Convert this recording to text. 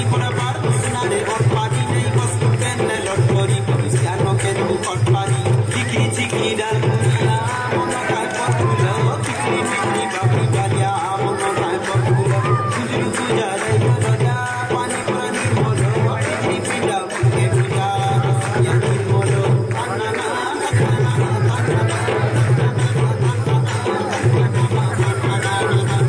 (no speech)